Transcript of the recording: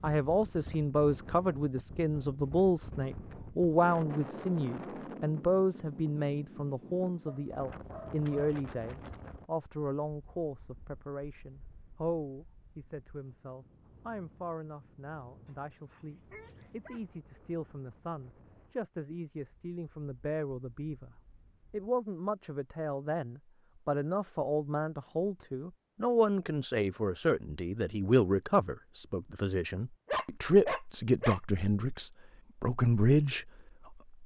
I have also seen bows covered with the skins of the bull snake, or wound with sinew, and bows have been made from the horns of the elk in the early days, after a long course of preparation. "Oh," he said to himself, "I am far enough now, and I shall sleep. It's easy to steal from the sun, just as easy as stealing from the bear or the beaver." It wasn't much of a tale then, but enough for Old Man to hold to. "No one can say for a certainty that he will recover," spoke the physician. "Trips," get Dr. Hendricks. "Broken bridge.